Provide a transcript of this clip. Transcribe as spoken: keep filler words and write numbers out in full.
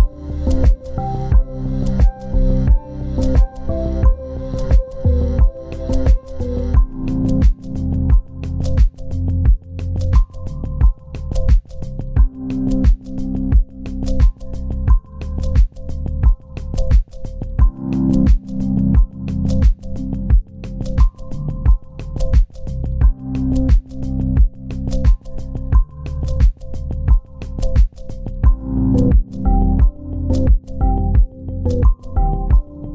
(no speech)